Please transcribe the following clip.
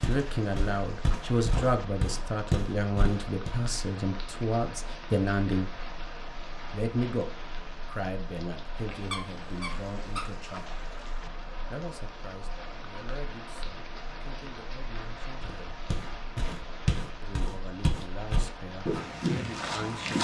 shrieking aloud. She was dragged by the startled young man into the passage and towards the landing. "Let me go," cried Bernard, thinking he had been drawn into a trap. Never surprised, Bernard did so, thinking the old man shouted them. He overlooked the large square, where the ancient